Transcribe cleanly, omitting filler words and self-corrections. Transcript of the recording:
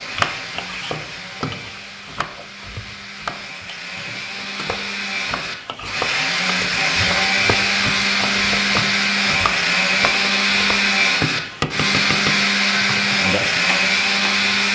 (no speech)